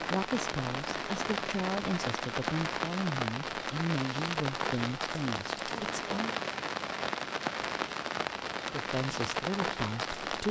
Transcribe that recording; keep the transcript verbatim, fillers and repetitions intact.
Rocky spoke as the child insisted upon calling him, and Maggie was then pleased to exclaim, "The fence is little past two